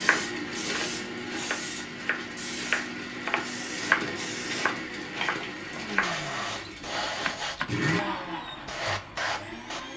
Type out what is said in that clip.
(no speech)